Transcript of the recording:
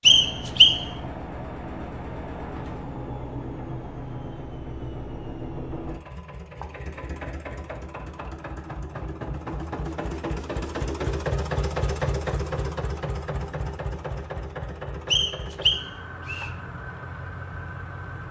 (no speech)